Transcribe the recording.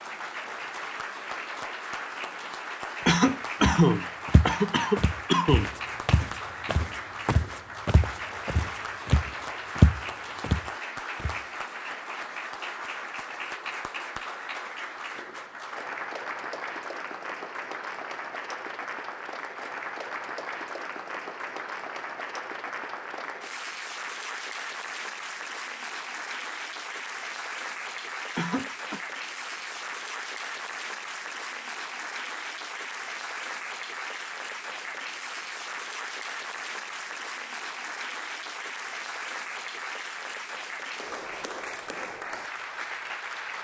(no speech)